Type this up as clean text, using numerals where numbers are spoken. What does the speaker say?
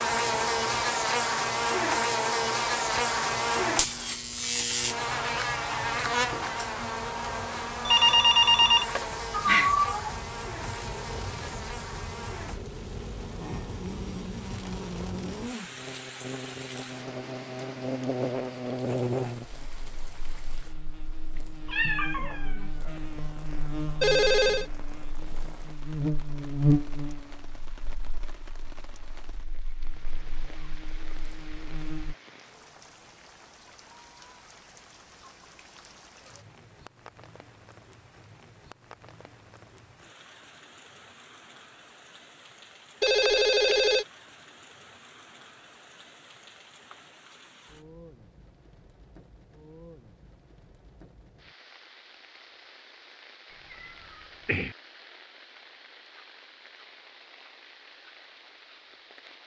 (no speech)